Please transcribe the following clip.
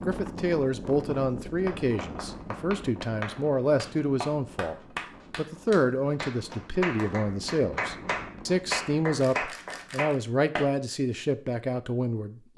Griffith Taylor's bolted on 3 occasions, the first 2 times more or less due to his own fault, but the third owing to the stupidity of one of the sailors. 6, steam was up, and I was right glad to see the ship back out to windward.